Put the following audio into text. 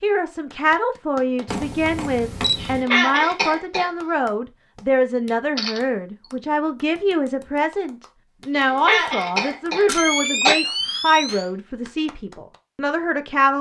Here are some cattle for you to begin with, and a mile farther down the road there is another herd, which I will give you as a present. Now I saw that the river was a great high road for the sea people. Another herd of cattle